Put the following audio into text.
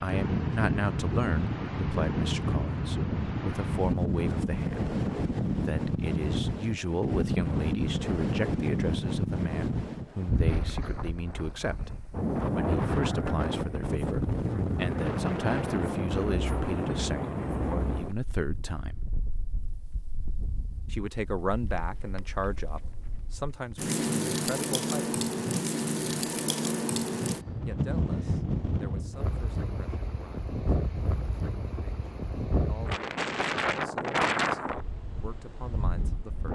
"I am not now to learn," replied Mr. Collins, with a formal wave of the hand, "that it is usual with young ladies to reject the addresses of a man whom they secretly mean to accept, when he first applies for their favor, and that sometimes the refusal is repeated a second, or even a third time." She would take a run back and then charge up, sometimes reaching an incredible height. Yet doubtless, there was some first impression worked upon the minds of the first.